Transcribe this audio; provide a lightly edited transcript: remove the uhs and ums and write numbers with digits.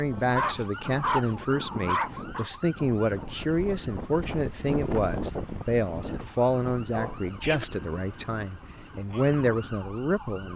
back so the captain and first mate was thinking what a curious and fortunate thing it was that the bales had fallen on Zachary just at the right time, and when there was not a ripple in